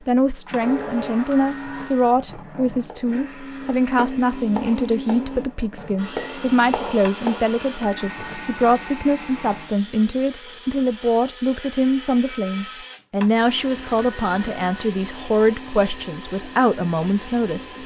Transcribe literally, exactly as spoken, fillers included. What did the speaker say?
Then with strength and gentleness he wrought with his tools, having cast nothing into the heat but the pigskin. With mighty blows and delicate touches he brought thickness and substance into it, until the board looked at him from the flames. And now she was called upon to answer these horrid questions without a moment's notice.